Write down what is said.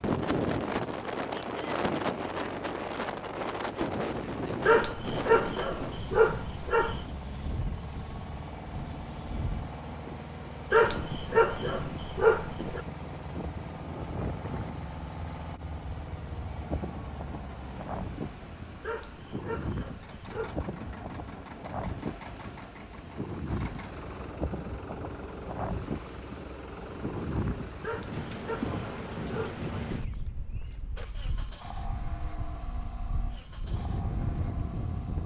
(no speech)